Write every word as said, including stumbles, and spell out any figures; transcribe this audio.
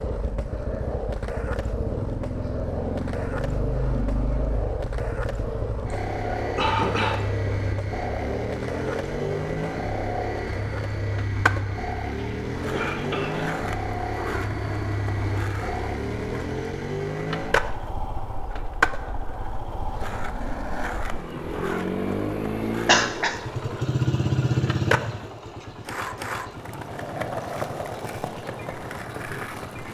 (no speech)